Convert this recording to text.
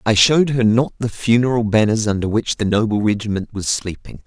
I showed her not the funeral banners under which the noble regiment was sleeping,